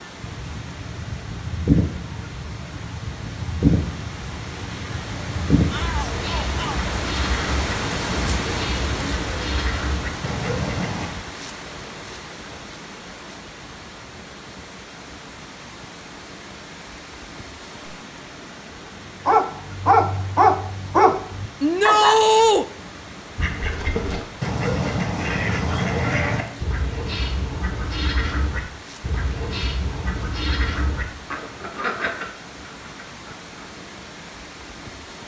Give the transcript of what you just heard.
No!